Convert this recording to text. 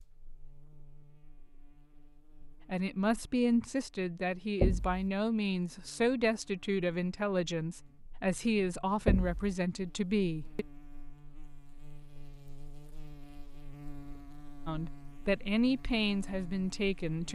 And it must be insisted that he is by no means so destitute of intelligence as he is often represented to be. That any pains have been taken to